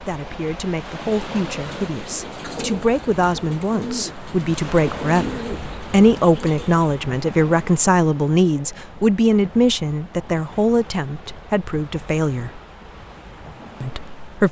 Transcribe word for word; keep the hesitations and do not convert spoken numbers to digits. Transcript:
That appeared to make the whole future hideous. To break with Osmond once would be to break forever. Any open acknowledgement of irreconcilable needs would be an admission that their whole attempt had proved a failure.